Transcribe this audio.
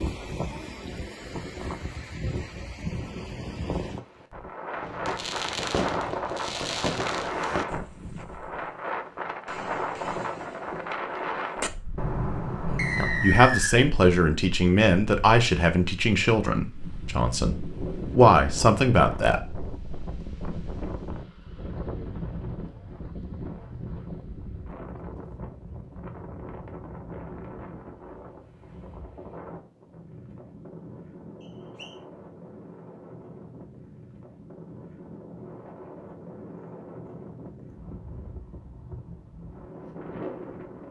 You have the same pleasure in teaching men that I should have in teaching children. Johnson. Why, something about that.